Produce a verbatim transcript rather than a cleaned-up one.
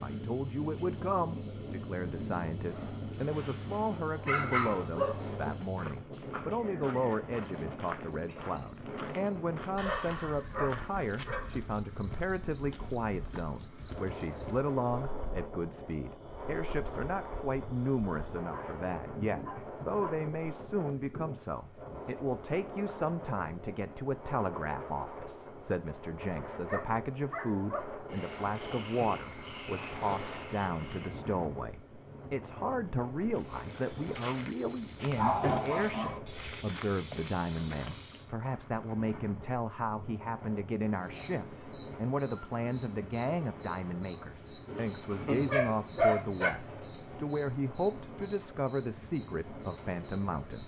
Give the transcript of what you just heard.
"I told you it would come," declared the scientist, and there was a small hurricane below them that morning, but only the lower edge of it caught the red cloud. And when Tom sent her up still higher, she found a comparatively quiet zone, where she slid along at good speed. Airships are not quite numerous enough for that yet, though they may soon become so. "It will take you some time to get to a telegraph office," said Mister Jenks, as a package of food and a flask of water was tossed down to the stowaway. "It's hard to realize that we are really in an airship," observed the Diamond Man. "Perhaps that will make him tell how he happened to get in our ship. And what are the plans of the gang of diamond makers?" Jenks was gazing off toward the west, to where he hoped to discover the secret of Phantom Mountain.